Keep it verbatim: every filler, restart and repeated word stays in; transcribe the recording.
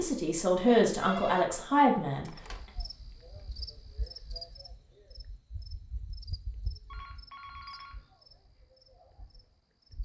Felicity sold hers to Uncle Alec's hired man.